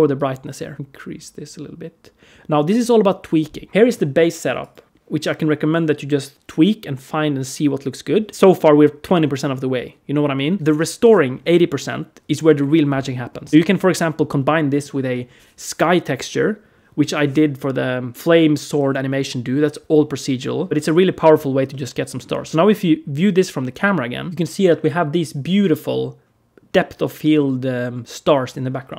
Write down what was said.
or the brightness here. Increase this a little bit. Now this is all about tweaking. Here is the base setup, which I can recommend that you just tweak and find and see what looks good. So far we're 20% of the way, you know what I mean? The restoring 80% is where the real magic happens. So you can, for example, combine this with a sky texture, which I did for the flame sword animation dude. That's all procedural, but it's a really powerful way to just get some stars. So now if you view this from the camera again, you can see that we have these beautiful depth of field stars in the background.